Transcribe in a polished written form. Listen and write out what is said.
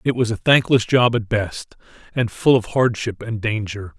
It was a thankless job at best, and full of hardship and danger.